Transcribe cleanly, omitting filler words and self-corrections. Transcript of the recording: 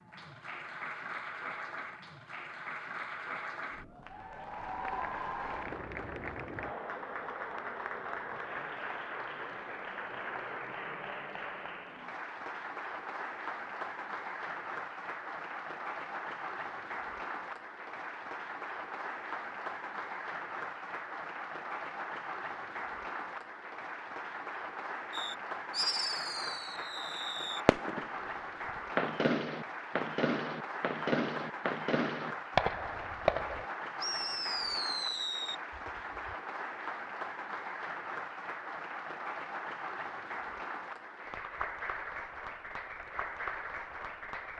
(no speech)